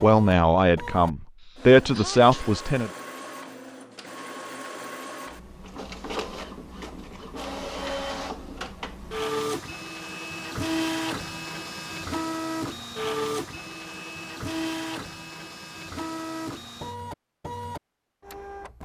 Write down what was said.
Well, now I had come. There to the south was Tenet.